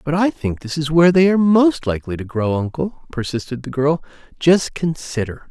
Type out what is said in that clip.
"But I think this is where they are most likely to grow, Uncle," persisted the girl. "Just consider.